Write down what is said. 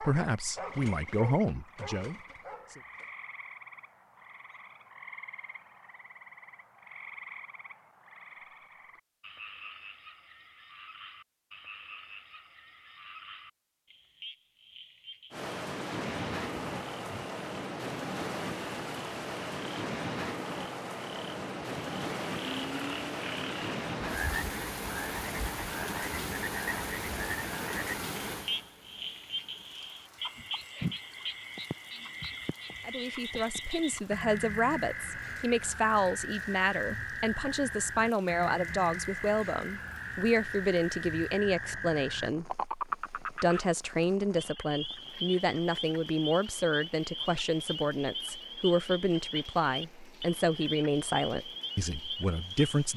Perhaps we might go home, Joe. I believe he thrusts pins through the heads of rabbits. He makes fowls eat matter, and punches the spinal marrow out of dogs with whalebone. We are forbidden to give you any explanation. Dantes, trained in discipline, knew that nothing would be more absurd than to question subordinates, who were forbidden to reply, and so he remained silent. What a difference